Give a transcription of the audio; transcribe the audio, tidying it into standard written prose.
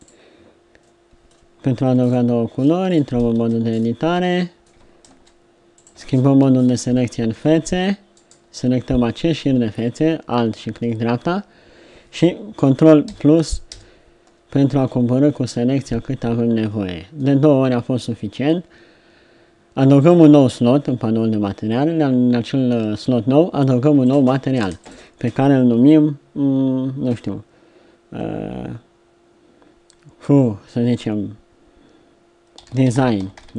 Pentru culori, intrăm în modul de editare. Schimbăm modul de selecție în fețe. Selectăm acest șir de fețe, Alt și click dreapta. Și Ctrl plus pentru a coborî cu selecția cât avem nevoie. De 2 ori a fost suficient. Adăugăm un nou slot în panoul de materiale. În acel slot nou adăugăm un nou material pe care îl numim, nu știu, să zicem, design.